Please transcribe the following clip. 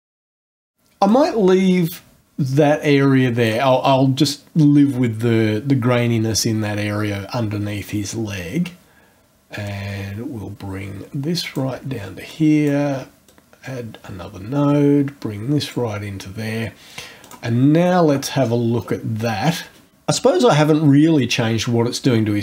I might leave that area there. I'll just live with the graininess in that area underneath his leg. And we'll bring this right down to here, add another node, bring this right into there. And now let's have a look at that. I suppose I haven't really changed what it's doing to his